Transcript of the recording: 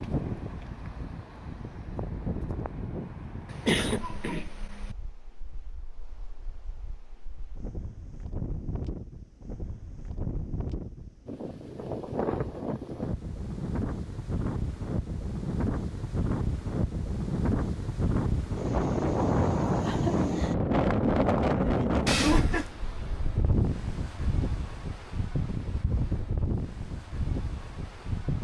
(no speech)